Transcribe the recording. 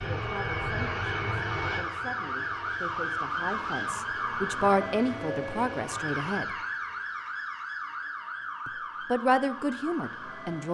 Suddenly, they faced a high fence, which barred any further progress straight ahead. But rather good-humored and